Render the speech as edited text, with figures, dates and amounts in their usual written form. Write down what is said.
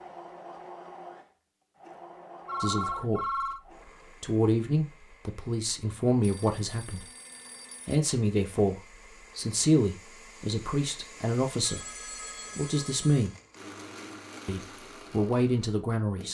Of the court. Toward evening, the police inform me of what has happened. Answer me, therefore, sincerely, as a priest and an officer. What does this mean? We will wade into the granaries.